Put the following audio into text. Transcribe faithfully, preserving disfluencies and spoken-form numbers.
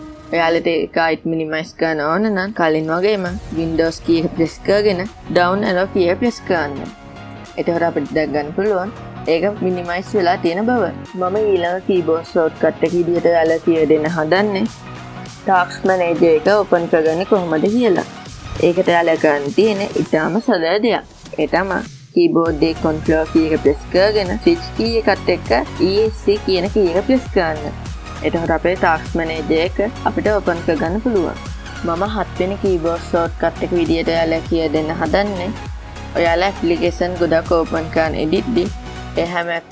ඔයාලට ඒක අයිත් මිනිමයිස් කරන්න ඕන නම් කලින් වගේම Windows key එක press කරගෙන down arrow key එක press කරන්න. එතකොට අපිට දැක් ගන්න පුළුවන් ඒක මිනිමයිස් වෙලා තියෙන බව. මම ඊළඟ keyboard shortcut එක විදිහට ඔයාලා කියලා දෙන්න හදන්නේ task manager එක open කරගන්නේ කොහොමද කියලා. ඒකට ඔයාලා කරන්න තියෙන්නේ ඊටාම සරල දෙයක්. ඒ තමයි keyboard එකේ control key එක press කරගෙන switch key එකත් එක්ක E S C කියන key එක press කරන්න. එතකොට අපේ task manager එක අපිට open කරගන්න පුළුවන්. මම හත් වෙනි keyboard shortcut එක විදිහට ඔයාලා කියලා දෙන්න හදන්නේ ඔයාලා application ගොඩක් open කරන edit දී ඒ හැම